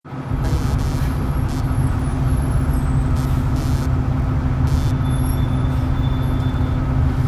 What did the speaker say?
(no speech)